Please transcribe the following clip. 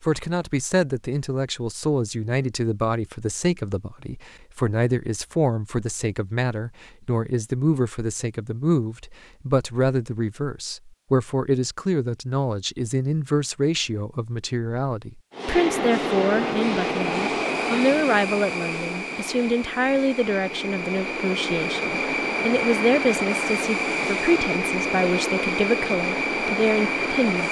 For it cannot be said that the intellectual soul is united to the body for the sake of the body, for neither is form for the sake of matter, nor is the mover for the sake of the moved, but rather the reverse. Wherefore it is clear that knowledge is in inverse ratio of materiality. Prince, therefore, in Buckingham, on their arrival at London, assumed entirely the direction of the negotiation, and it was their business to seek for pretenses by which they could give a color to their intended